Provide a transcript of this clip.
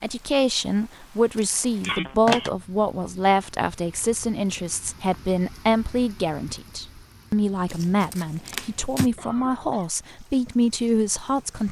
Education would receive the bulk of what was left after existing interests had been amply guaranteed. Me like a madman, he tore me from my horse, beat me to his heart's content.